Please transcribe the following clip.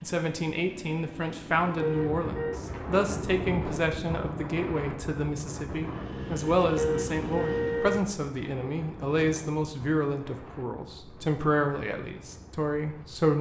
In 1718, the French founded New Orleans, thus taking possession of the gateway to the Mississippi, as well as the St. Lawrence. The presence of the enemy allays the most virulent of quarrels, temporarily at least. So